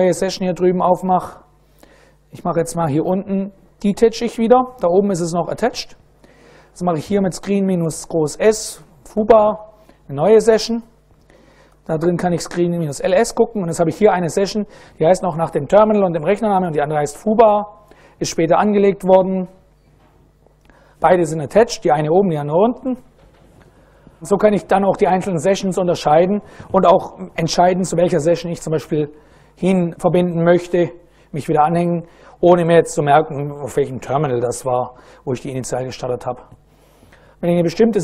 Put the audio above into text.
neue Session hier drüben aufmache, ich mache jetzt mal hier unten, detache ich wieder, da oben ist es noch attached. Das mache ich hier mit Screen minus Groß S, Foobar, eine neue Session. Da drin kann ich Screen minus LS gucken und jetzt habe ich hier eine Session, die heißt noch nach dem Terminal und dem Rechnernamen und die andere heißt Foobar, ist später angelegt worden. Beide sind attached, die eine oben, die andere unten. So kann ich dann auch die einzelnen Sessions unterscheiden und auch entscheiden, zu welcher Session ich zum Beispiel hin verbinden möchte, mich wieder anhängen, ohne mir jetzt zu merken, auf welchem Terminal das war, wo ich die initial gestartet habe. Wenn ich eine bestimmte